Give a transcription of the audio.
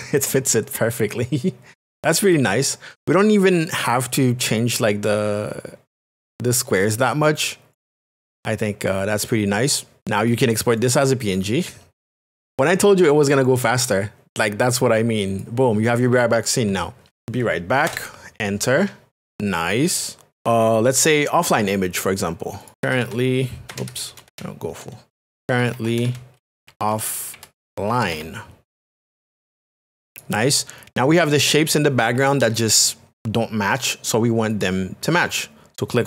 it fits it perfectly. That's really nice. We don't even have to change like the squares that much. I think that's pretty nice. Now you can export this as a PNG. When I told you it was gonna go faster, like that's what I mean. Boom, you have your Be Right Back scene now. Be Right Back, enter, nice. Let's say offline image, for example. Currently, oops, don't go full. Currently offline. Nice. Now we have the shapes in the background that just don't match, so we want them to match. So click